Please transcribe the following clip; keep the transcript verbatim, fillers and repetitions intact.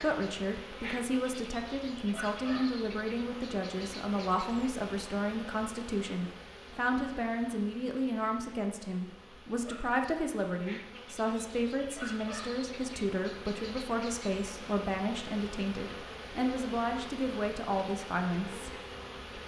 But Richard, because he was detected in consulting and deliberating with the judges on the lawfulness of restoring the Constitution, found his barons immediately in arms against him, was deprived of his liberty, saw his favorites, his ministers, his tutor, butchered before his face, or banished and detained, and was obliged to give way to all this violence.